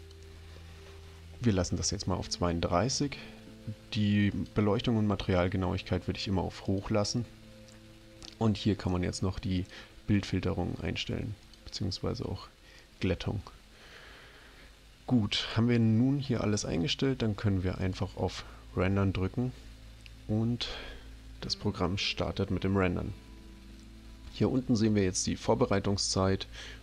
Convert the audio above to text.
Wir lassen das jetzt mal auf 32. Die Beleuchtung und Materialgenauigkeit würde ich immer auf hoch lassen. Und hier kann man jetzt noch die Bildfilterung einstellen, beziehungsweise auch Glättung. Gut, haben wir nun hier alles eingestellt, dann können wir einfach auf Rendern drücken und das Programm startet mit dem Rendern. Hier unten sehen wir jetzt die Vorbereitungszeit